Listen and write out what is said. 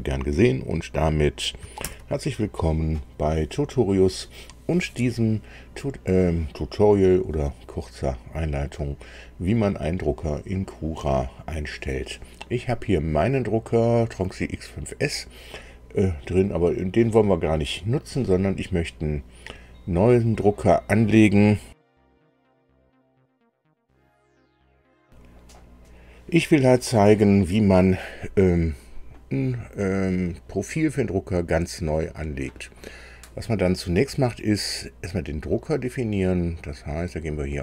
Gern gesehen und damit herzlich willkommen bei Tutorius und diesem Tutorial oder kurzer Einleitung, wie man einen Drucker in Cura einstellt. Ich habe hier meinen Drucker Tronxy X5S drin, aber den wollen wir gar nicht nutzen, sondern ich möchte einen neuen Drucker anlegen. Ich will halt zeigen, wie man Profil für den Drucker ganz neu anlegt. Was man dann zunächst macht, ist erstmal den Drucker definieren. Das heißt, da gehen wir hier